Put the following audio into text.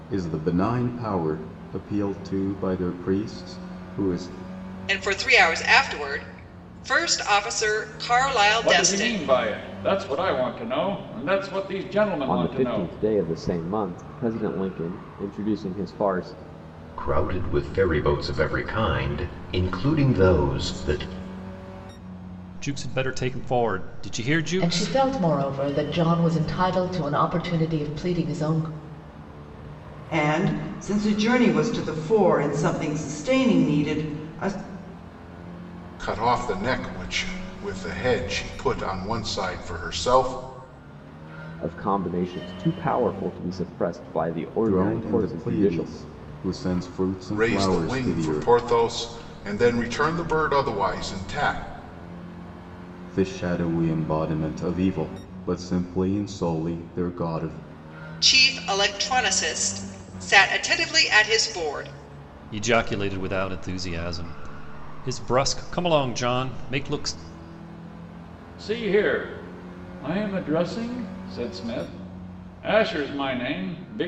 is the benign power appealed to by their priests, who is... And for 3 hours afterward, First Officer Carlisle Destin... What does he mean by it? That's what I want to know, and that's what these gentlemen want to know. On the 15th day of the same month, President Lincoln, introducing his farce, crowded with ferry boats of every kind, including those that... Jukes had better take him forward. Did you hear, Jukes? And she felt, moreover, that John was entitled to an opportunity of pleading his own... And, since a journey was to the fore and something sustaining needed, cut off the neck which, with the head, she put on one side for herself. Of combinations too powerful to be suppressed by the ordinary course of judicials. Who sends fruits and flowers to the earth. Raise the wing for Porthos, and then return the bird otherwise intact. This shadowy embodiment of evil, but simply and solely their god of... Chief electronicist sat attentively at his board. He ejaculated without enthusiasm. His brusque, "Come along, John, make looks..." "See here, I am addressing," said Smith. "Asher's my name.